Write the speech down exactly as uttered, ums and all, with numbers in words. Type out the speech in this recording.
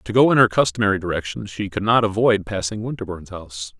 To go in her customary direction, she could not avoid passing Winterburn's house.